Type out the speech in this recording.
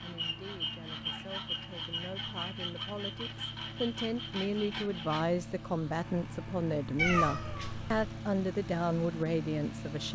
Indeed, Janet herself had taken no part in the politics, content merely to advise the combatants upon their demeanour, under the downward radiance of a